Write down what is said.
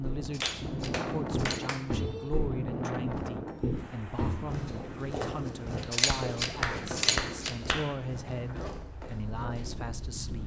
The lizard king's courts were Janji gloried and drank deep, and Bahram, the great hunter, the wild ass, Spent o'er his head, and he lies fast asleep.